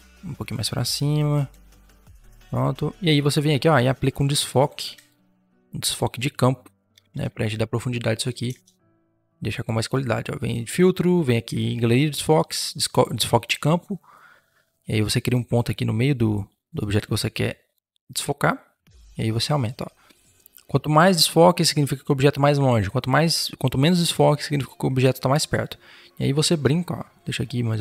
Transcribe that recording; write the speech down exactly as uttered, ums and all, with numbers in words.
Um pouquinho mais pra cima. Pronto. E aí você vem aqui, ó, e aplica um desfoque. Um desfoque de campo, né? Pra gente dar profundidade isso aqui. Deixar com mais qualidade, ó. Vem de filtro, vem aqui em galeria de desfoques, desfoque de campo. E aí você cria um ponto aqui no meio do, do objeto que você quer desfocar. E aí você aumenta, ó. Quanto mais desfoque, significa que o objeto é mais longe. Quanto, mais, quanto menos desfoque, significa que o objeto está mais perto. E aí você brinca, ó. Deixa aqui mais